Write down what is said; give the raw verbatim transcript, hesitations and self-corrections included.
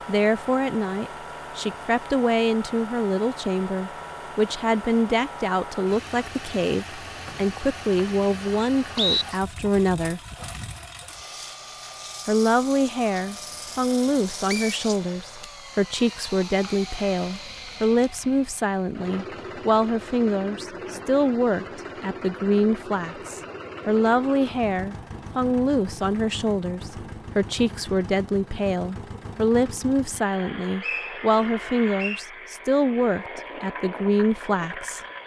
Therefore at night she crept away into her little chamber, which had been decked out to look like the cave, and quickly wove one coat after another. Her lovely hair hung loose on her shoulders, her cheeks were deadly pale, her lips moved silently, while her fingers still worked at the green flax. Her lovely hair hung loose on her shoulders, her cheeks were deadly pale, her lips moved silently, while her fingers still worked at the green flax.